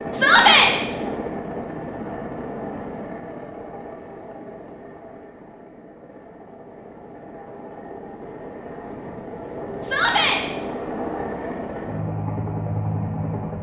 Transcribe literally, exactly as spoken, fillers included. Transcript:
Stop it!